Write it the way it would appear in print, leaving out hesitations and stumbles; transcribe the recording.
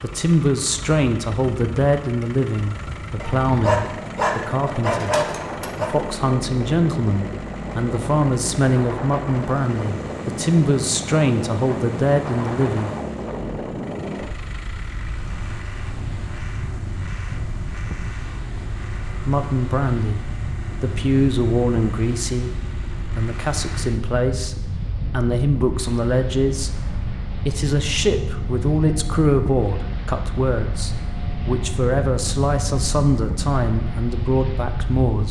The timbers strain to hold the dead and the living, the ploughman, the carpenter, the fox-hunting gentleman, and the farmer's smelling of mutton brandy. The timbers strain to hold the dead and the living. Mutton brandy. The pews are worn and greasy, and the cassocks in place, and the hymn books on the ledges. It is a ship with all its crew aboard, cut words, which forever slice asunder time and the broad-backed moors.